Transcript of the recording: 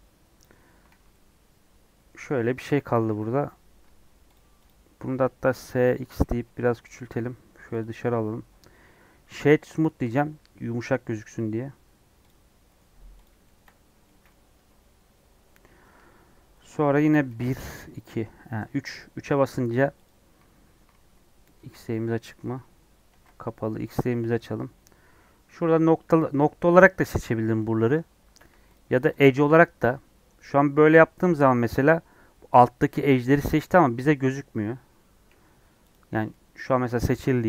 Şöyle bir şey kaldı burada. Bunu da hatta SX deyip biraz küçültelim. Şöyle dışarı alalım. Shade Smooth diyeceğim. Yumuşak gözüksün diye. Sonra yine 1, 2, 3'e basınca X'imiz açık mı? Kapalı. X'imizi açalım. Şurada nokta olarak da seçebilirim buraları. Ya da edge olarak da. Şu an böyle yaptığım zaman mesela alttaki edge'leri seçti ama bize gözükmüyor. Yani şu an mesela seçildi.